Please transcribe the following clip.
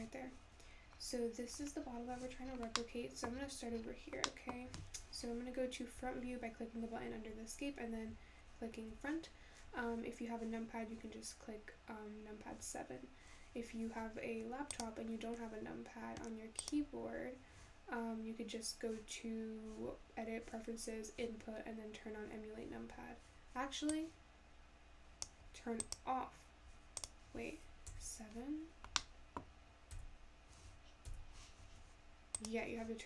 right there. So this is the bottle that we're trying to replicate. So I'm going to start over here, okay? So I'm going to go to front view by clicking the button under the escape and then clicking front. If you have a numpad, you can just click numpad 7. If you have a laptop and you don't have a numpad on your keyboard, you could just go to edit, preferences, input, and then turn on emulate numpad. Actually, turn off. Wait, 7? Yeah, you have to